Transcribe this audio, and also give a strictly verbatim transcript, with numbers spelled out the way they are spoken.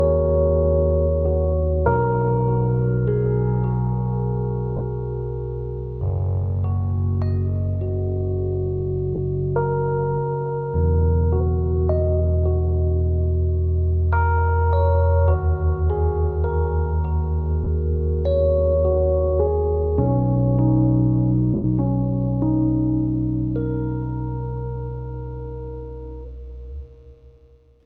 (no speech)